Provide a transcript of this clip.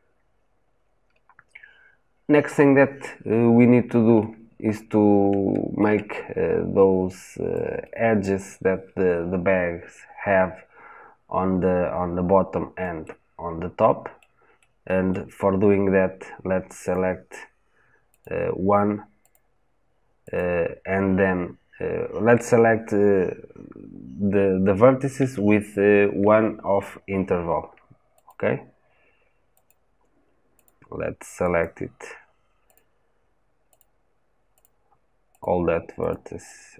Next thing that we need to do is to make those edges that the bags have on the bottom and on the top. And for doing that, let's select one, and then let's select the vertices with 1 off interval. Okay, let's select it, all that vertices